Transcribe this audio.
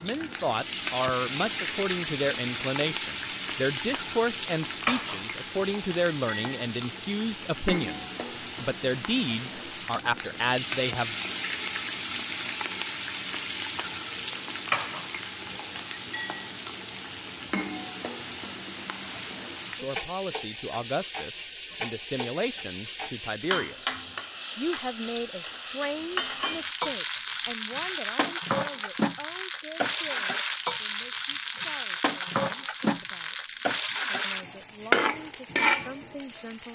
Men's thoughts are much according to their inclination, their discourse and speeches according to their learning and infused opinions, but their deeds are after as they have or policy to Augustus, and dissimulation to Tiberius. You have made a strange mistake, and one that I am sure your own good feelings will make you sorry for when you think about it. But know that longing to see something gentle